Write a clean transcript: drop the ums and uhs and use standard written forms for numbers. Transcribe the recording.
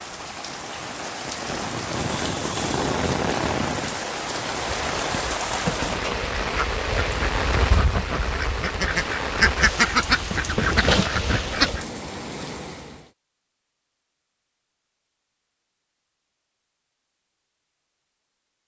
(no speech)